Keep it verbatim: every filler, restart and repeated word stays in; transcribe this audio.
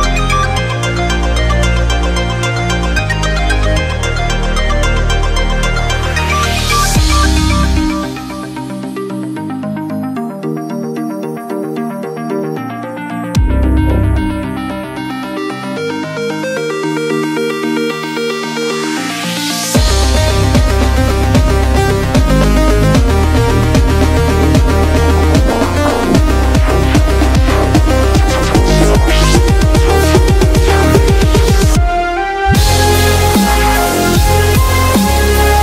(no speech)